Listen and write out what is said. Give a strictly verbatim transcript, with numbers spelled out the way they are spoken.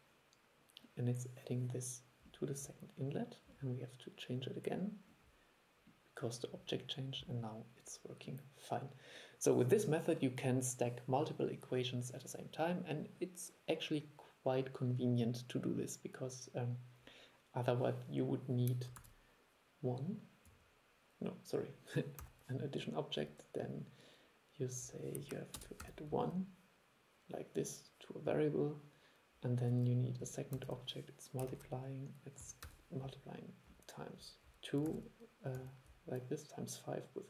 and it's adding this to the second inlet, and we have to change it again because the object changed, and now it's working fine. So with this method you can stack multiple equations at the same time, and it's actually quite convenient to do this because um, otherwise you would need one, no, sorry, an addition object, then you say you have to add one like this to a variable, and then you need a second object, it's multiplying, it's multiplying times two, uh, like this, times five with